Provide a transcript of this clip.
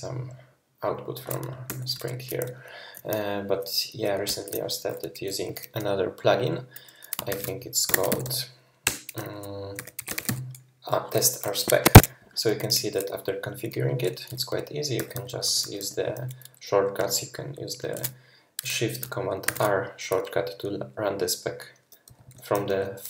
some output from Spring here. But yeah, recently I started using another plugin. I think it's called Test RSpec. So you can see that after configuring it, it's quite easy. You can just use the shortcuts. You can use the Shift Command R shortcut to run the spec from the